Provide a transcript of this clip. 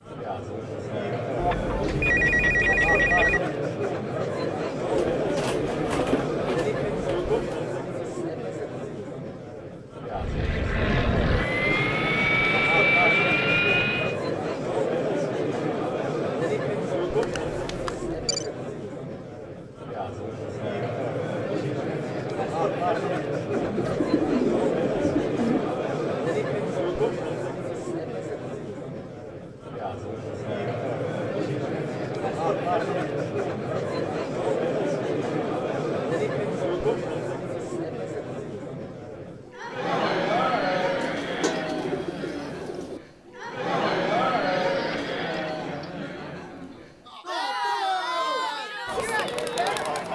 (no speech)